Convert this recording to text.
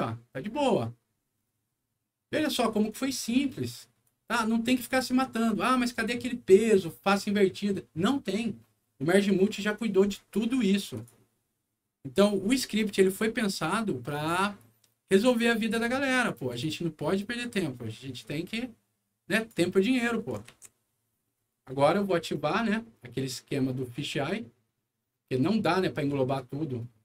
Tá de boa. Veja só como que foi simples. Tá? Não tem que ficar se matando. Ah, mas cadê aquele peso, face invertida? Não tem. O Merge Multi já cuidou de tudo isso. Então, o script ele foi pensado para resolver a vida da galera, pô. A gente não pode perder tempo. A gente tem que... né? Tempo é dinheiro, pô. Agora eu vou ativar, né? Aquele esquema do fisheye. Porque não dá, né? Para englobar tudo